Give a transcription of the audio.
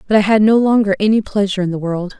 But I had no longer any pleasure in the world.